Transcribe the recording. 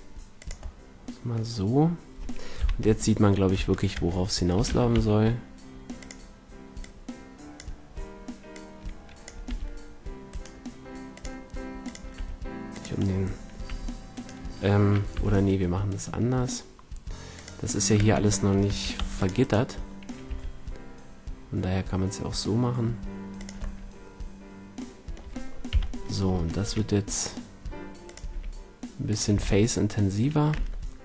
Mal so. Und jetzt sieht man, glaube ich, wirklich, worauf es hinauslaufen soll. Nicht um den... oder nee, wir machen das anders. Das ist ja hier alles noch nicht vergittert. Und daher kann man es ja auch so machen. So, und das wird jetzt ein bisschen face-intensiver.